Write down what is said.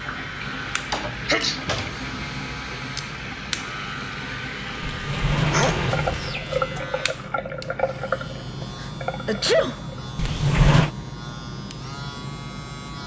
Achoo!